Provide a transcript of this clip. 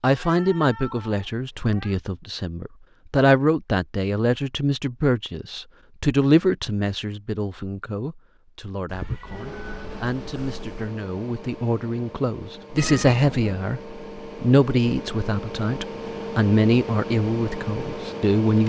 I find in my book of letters, 20th of December, that I wrote that day a letter to Mr. Burgess, to deliver to Messrs. Biddulph & Co., to Lord Abercorn, and to Mr. Durnow with the order enclosed. This is a heavy hour. Nobody eats with appetite, and many are ill with colds. When you